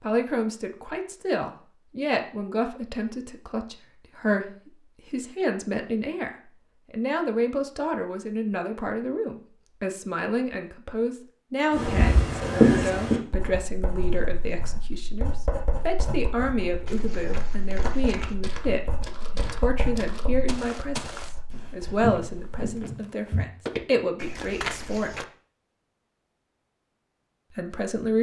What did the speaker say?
Polychrome stood quite still, yet when Guff attempted to clutch her, his hands met in air. And now the Rainbow's daughter was in another part of the room, as smiling and composed. "Now, Kag," said Naruto, addressing the leader of the executioners, "fetch the army of Ugabu and their queen from the pit, and torture them here in my presence, as well as in the presence of their friends. It will be great sport." And presently